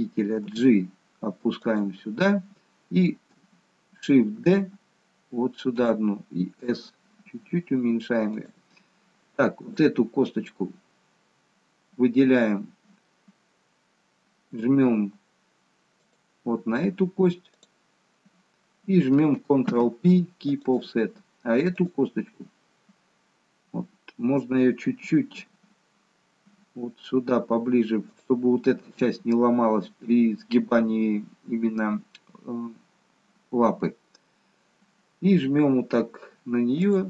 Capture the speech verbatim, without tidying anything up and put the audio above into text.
G опускаем сюда и Shift-D вот сюда одну и S чуть-чуть уменьшаем ее. Так, вот эту косточку выделяем, жмем вот на эту кость и жмем контрол-P, Keep Offset. А эту косточку вот, можно ее чуть-чуть вот сюда поближе, чтобы вот эта часть не ломалась при сгибании именно э, лапы. И жмем вот так на нее